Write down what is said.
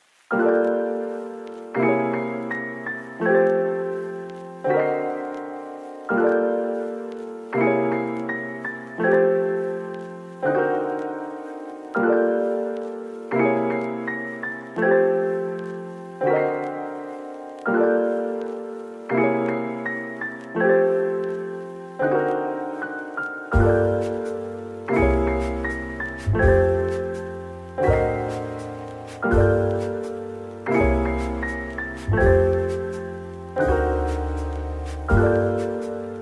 (no speech)